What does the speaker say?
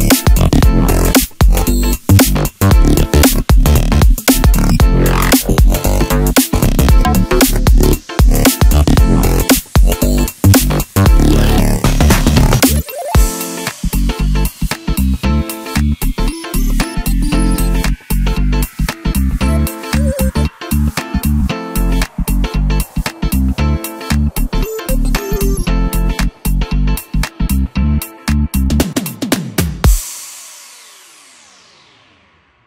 (no speech)